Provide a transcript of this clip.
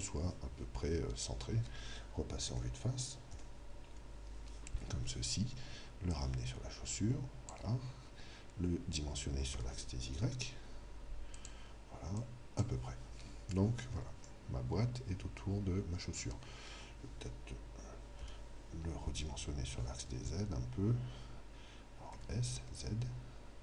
soit à peu près centré. Repasser en vue de face, comme ceci, le ramener sur la chaussure, voilà, le dimensionner sur l'axe des Y, voilà, à peu près. Donc voilà, ma boîte est autour de ma chaussure. Je vais peut-être le redimensionner sur l'axe des Z un peu. Alors S, Z,